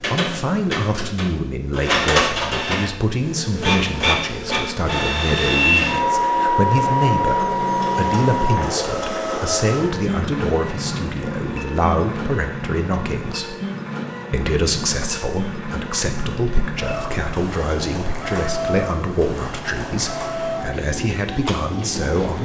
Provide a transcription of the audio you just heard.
On a fine afternoon in late autumn he was putting some finishing touches to a study of meadow weeds when his neighbour, Adela Pingsford, assailed the outer door of his studio with loud peremptory knockings. Painted a successful and acceptable picture of cattle drowsing picturesquely under walnut trees, and as he had begun, so on